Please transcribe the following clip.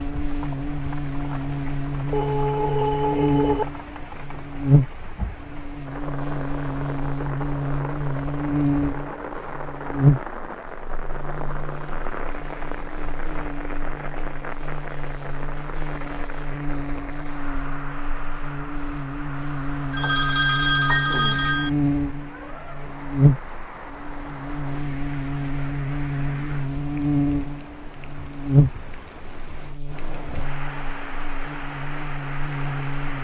(no speech)